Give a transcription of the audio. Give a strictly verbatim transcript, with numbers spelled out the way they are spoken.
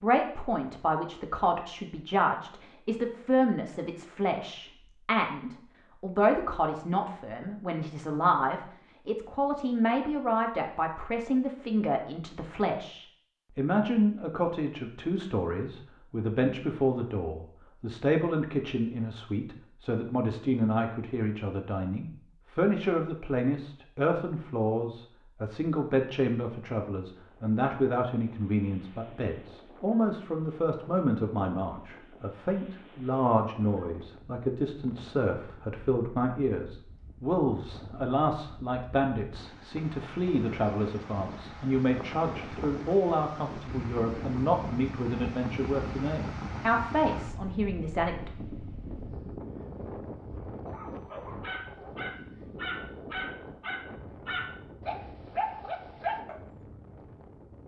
great point by which the cod should be judged is the firmness of its flesh, and, although the cod is not firm when it is alive, its quality may be arrived at by pressing the finger into the flesh. Imagine a cottage of two stories with a bench before the door, the stable and kitchen in a suite so that Modestine and I could hear each other dining, furniture of the plainest, earthen floors, a single bedchamber for travellers, and that without any convenience but beds. Almost from the first moment of my march, a faint, large noise, like a distant surf, had filled my ears. Wolves, alas, like bandits, seemed to flee the travellers of France, and you may trudge through all our comfortable Europe and not meet with an adventure worth the name. Our face on hearing this anecdote.